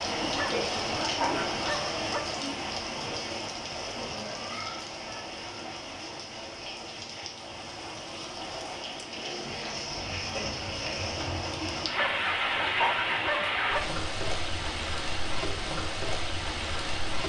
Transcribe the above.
(no speech)